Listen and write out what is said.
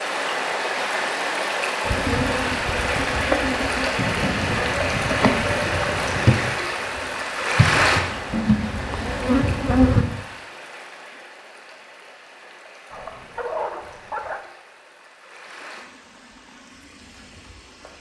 (no speech)